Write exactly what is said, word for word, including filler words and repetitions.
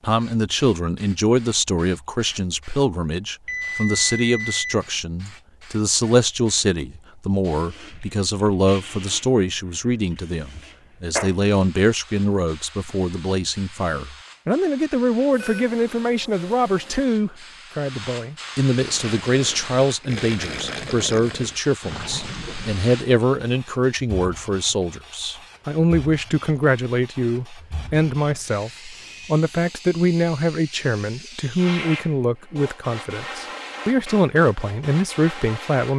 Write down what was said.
Tom and the children enjoyed the story of Christian's pilgrimage from the city of destruction to the celestial city, the more because of her love for the story she was reading to them as they lay on bearskin rugs before the blazing fire. "And I'm going to get the reward for giving information of the robbers, too," cried the boy. In the midst of the greatest trials and dangers, he preserved his cheerfulness and had ever an encouraging word for his soldiers. "I only wish to congratulate you and myself on the fact that we now have a chairman to whom we can look with confidence. We are still an aeroplane, and this roof being flat will